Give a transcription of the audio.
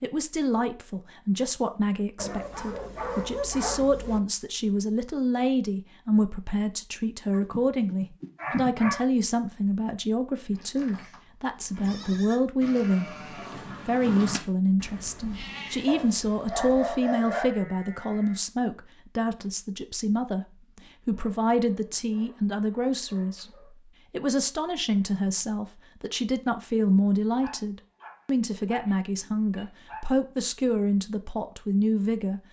It was delightful, and just what Maggie expected. The gypsies saw at once that she was a little lady, and were prepared to treat her accordingly. And I can tell you something about geography too. That's about the world we live in. Very useful and interesting. She even saw a tall female figure by the column of smoke, doubtless the gypsy mother, who provided the tea and other groceries. It was astonishing to herself that she did not feel more delighted. To forget Maggie's hunger, poked the skewer into the pot with new vigour,